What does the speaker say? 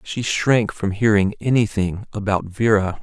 She shrank from hearing anything about Vera.